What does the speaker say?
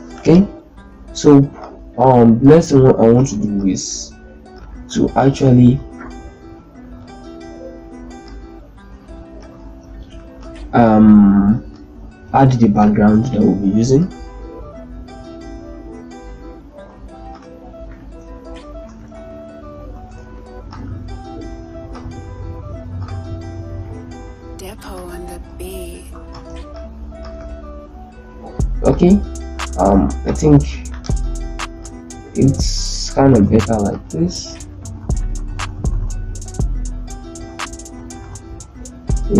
Okay, so next thing what I want to do is to actually add the background that we'll be using. On the beat. Okay, I think it's kind of better like this.